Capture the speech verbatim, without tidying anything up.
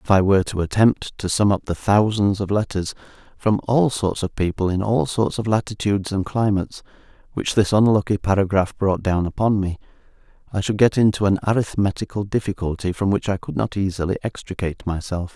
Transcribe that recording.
If I were to attempt to sum up the thousands of letters from all sorts of people in all sorts of latitudes and climates, which this unlucky paragraph brought down upon me, I should get into an arithmetical difficulty from which I could not easily extricate myself.